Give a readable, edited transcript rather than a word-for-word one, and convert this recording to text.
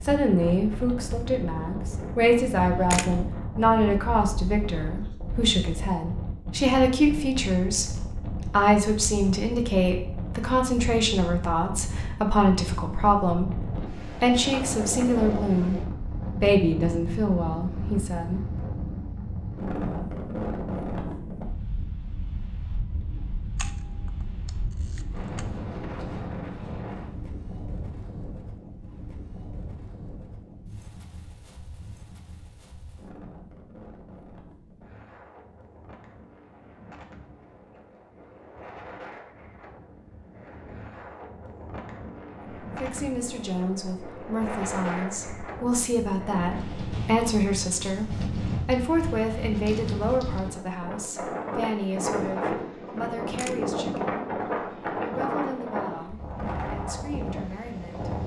Suddenly, Fuchs looked at Max, raised his eyebrows, and nodded across to Victor, who shook his head. She had acute features, eyes which seemed to indicate the concentration of her thoughts upon a difficult problem, and cheeks of singular bloom. "Baby doesn't feel well," he said. Fixing Mr. Jones with mirthless eyes. "We'll see about that," answered her sister, and forthwith invaded the lower parts of the house. Fanny, a sort of Mother Carey's chicken, reveled in the bow and screamed her merriment.